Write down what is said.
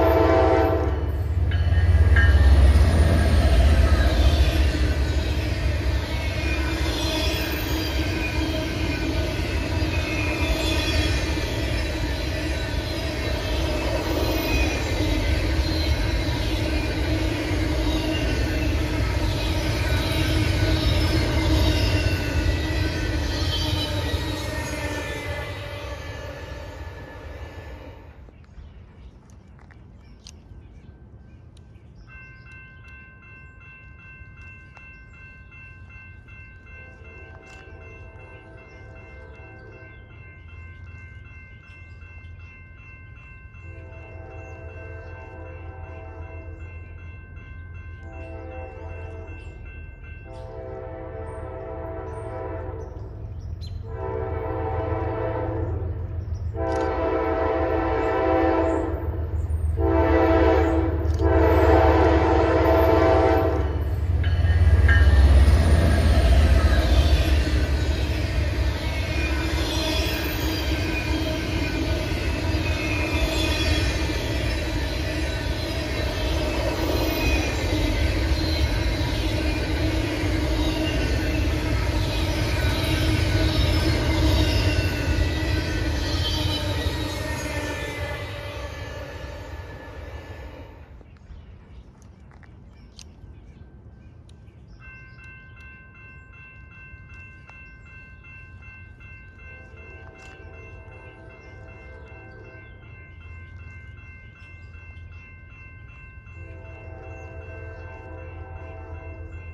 (no speech)